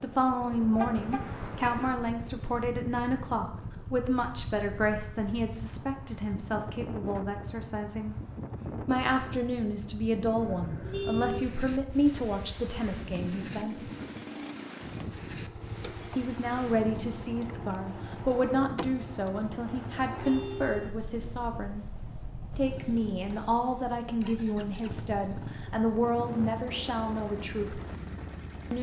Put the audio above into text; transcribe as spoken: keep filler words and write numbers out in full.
The following morning, Count Marlanx reported at nine o'clock, with much better grace than he had suspected himself capable of exercising. "My afternoon is to be a dull one, unless you permit me to watch the tennis game," he said. He was now ready to seize the guard, but would not do so until he had conferred with his sovereign. "Take me and all that I can give you in his stead, and the world never shall know the truth."